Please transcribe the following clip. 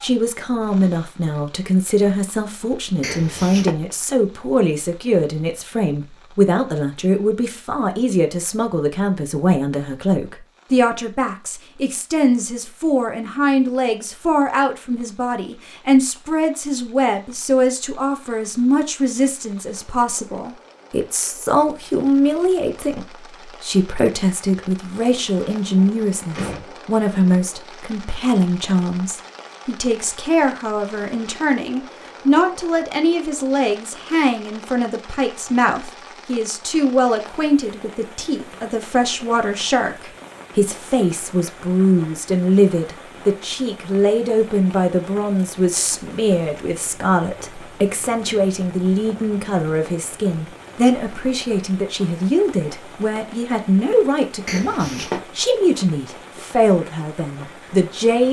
She was calm enough now to consider herself fortunate in finding it so poorly secured in its frame. Without the latter, it would be far easier to smuggle the campus away under her cloak. The otter backs, extends his fore and hind legs far out from his body, and spreads his web so as to offer as much resistance as possible. "It's so humiliating," she protested with racial ingenuousness, one of her most compelling charms. He takes care, however, in turning, not to let any of his legs hang in front of the pike's mouth. He is too well acquainted with the teeth of the freshwater shark. His face was bruised and livid. The cheek laid open by the bronze was smeared with scarlet, accentuating the leaden colour of his skin. Then, appreciating that she had yielded where he had no right to command, she mutinied. Failed her then. The jade